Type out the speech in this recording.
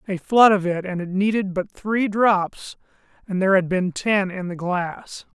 a flood of it, and it needed but 3 drops, and there had been 10 in the glass.